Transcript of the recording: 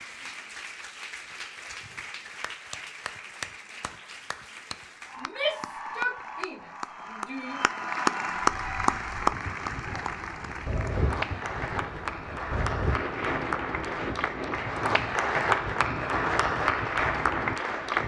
(no speech)